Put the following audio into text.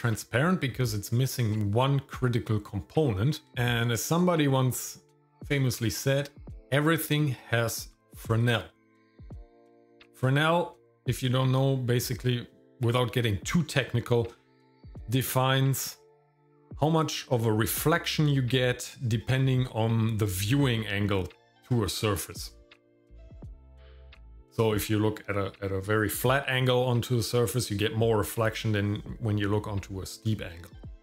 transparent because it's missing one critical component. And as somebody once famously said, everything has Fresnel. Fresnel, if you don't know, basically, without getting too technical, defines how much of a reflection you get depending on the viewing angle to a surface. So if you look at a very flat angle onto the surface, you get more reflection than when you look onto a steep angle.